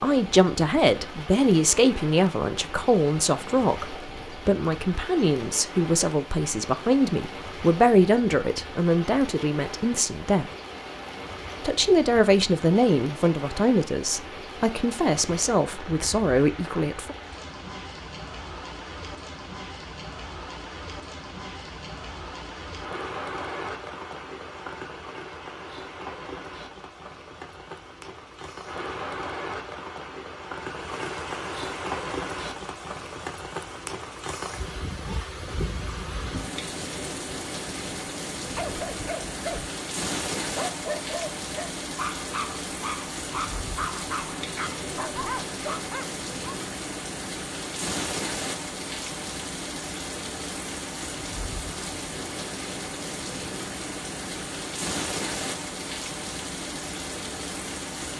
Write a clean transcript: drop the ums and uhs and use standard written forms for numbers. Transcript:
I jumped ahead, barely escaping the avalanche of coal and soft rock, but my companions, who were several paces behind me, were buried under it and undoubtedly met instant death. Touching the derivation of the name Wunderwatteinatus, I confess myself, with sorrow, equally at fault.